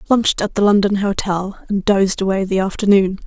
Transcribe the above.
lunched at the London hotel and dozed away the afternoon.